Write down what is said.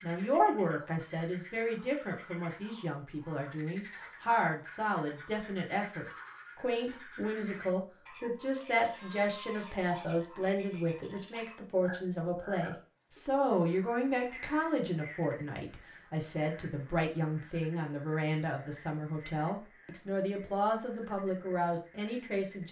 Now, your work, I said, is very different from what these young people are doing. Hard, solid, definite effort. Quaint, whimsical, with just that suggestion of pathos blended with it, which makes the fortunes of a play. So, you're going back to college in a fortnight, I said to the bright young thing on the veranda of the summer hotel. Nor the applause of the public aroused any trace of